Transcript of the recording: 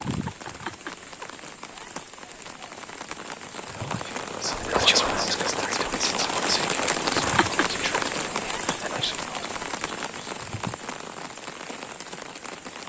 (no speech)